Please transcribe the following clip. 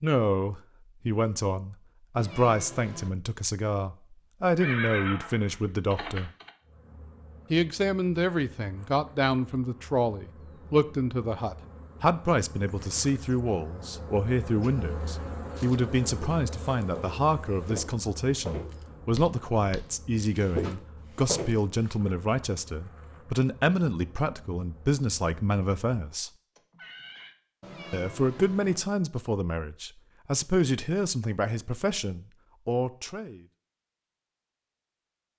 "No," he went on, as Bryce thanked him and took a cigar. "I didn't know you'd finished with the doctor." He examined everything, got down from the trolley, looked into the hut. Had Bryce been able to see through walls or hear through windows, he would have been surprised to find that the Harker of this consultation was not the quiet, easygoing, gossipy old gentleman of Wrychester, but an eminently practical and businesslike man of affairs. For a good many times before the marriage, I suppose you'd hear something about his profession or trade.